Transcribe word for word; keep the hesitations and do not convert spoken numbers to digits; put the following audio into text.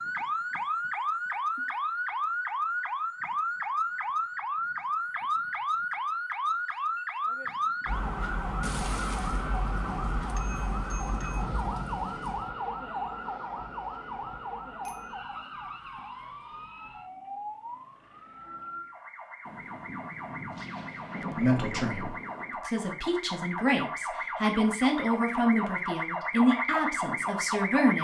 Mental train. Boxes of peaches and grapes had been sent over from Wimperfield in the absence of Sir Vernon